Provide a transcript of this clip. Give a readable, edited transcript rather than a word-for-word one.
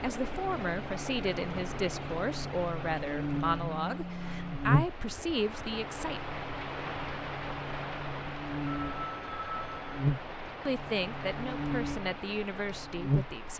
As the former proceeded in his discourse, or rather monologue, I perceived the excitement. I think that no person at the university, with the exception